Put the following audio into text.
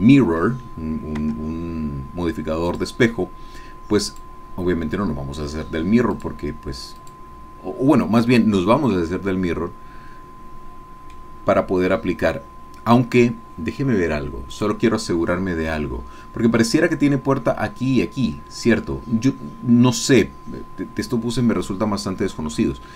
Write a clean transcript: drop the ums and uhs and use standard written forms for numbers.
mirror, un modificador de espejo, pues obviamente no nos vamos a hacer del mirror porque pues, o bueno, más bien nos vamos a hacer del mirror para poder aplicar. Aunque, déjeme ver algo, solo quiero asegurarme de algo, porque pareciera que tiene puerta aquí y aquí, ¿cierto? Yo no sé, estos buses me resultan bastante desconocidos.